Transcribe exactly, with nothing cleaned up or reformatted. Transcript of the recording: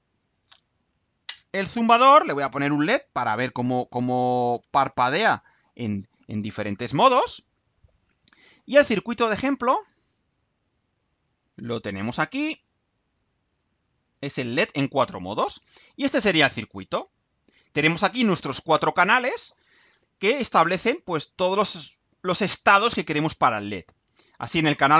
el zumbador, le voy a poner un L E D para ver cómo, cómo parpadea en, en diferentes modos. Y el circuito de ejemplo lo tenemos aquí. Es el L E D en cuatro modos. Y este sería el circuito. Tenemos aquí nuestros cuatro canales que establecen pues todos los, los estados que queremos para el L E D. Así en el canal